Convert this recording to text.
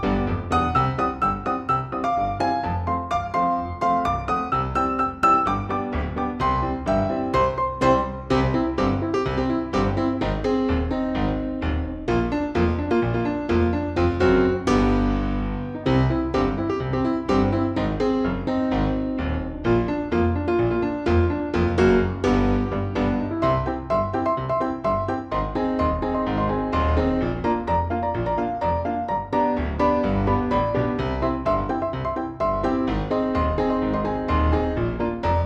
(no speech)